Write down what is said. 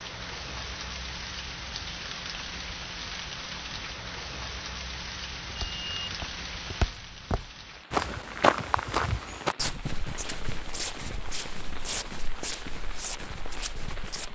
(no speech)